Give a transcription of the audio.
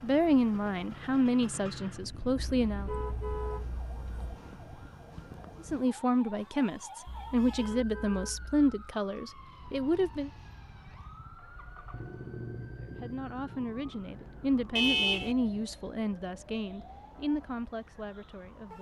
bearing in mind how many substances closely analogous recently formed by chemists, and which exhibit the most splendid colors, it would have been had not often originated, independently of any useful end thus gained, in the complex laboratory of